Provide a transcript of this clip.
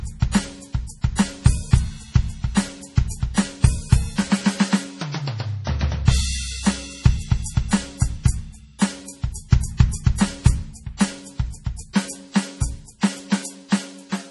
(no speech)